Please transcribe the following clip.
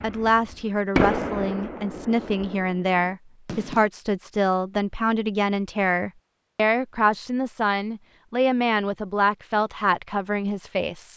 At last he heard a rustling and sniffing here and there. His heart stood still, then pounded again in terror. There, crouched in the sun, lay a man with a black felt hat covering his face.